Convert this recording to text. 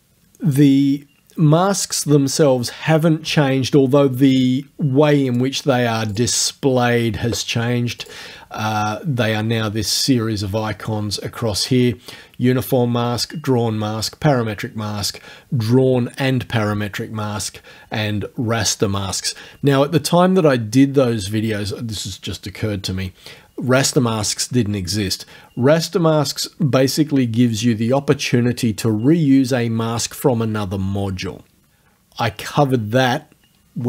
The masks themselves haven't changed, although the way in which they are displayed has changed. They are now this series of icons across here: uniform mask, drawn mask, parametric mask, drawn and parametric mask, and raster masks. Now, at the time that I did those videos, this has just occurred to me, raster masks didn't exist. Raster masks basically gives you the opportunity to reuse a mask from another module. I covered that